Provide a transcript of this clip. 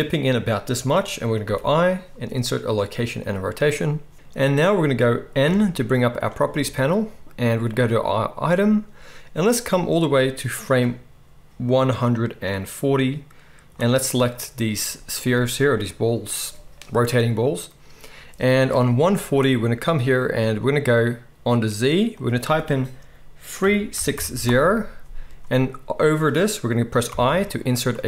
dipping in about this much, and we're going to go I and insert a location and a rotation. And now we're going to go N to bring up our properties panel, and we're going to go to our item, and let's come all the way to frame 140, and let's select these spheres here, or these balls, rotating balls. And on 140, we're going to come here and we're going to go on to Z. We're going to type in 360, and over this, we're going to press I to insert a